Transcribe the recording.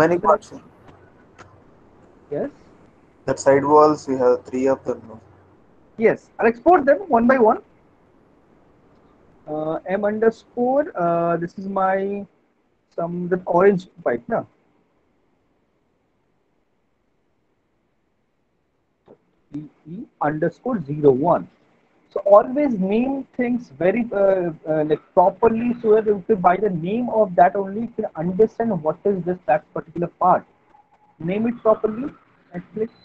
many parts? Yes. That side walls, we have 3 of them. No? Yes. I'll export them one by one. M underscore. This is my the orange pipe, no? E underscore 01. So always name things very like properly, so that you can by the name of that only you can understand what is that particular part. Name it properly and click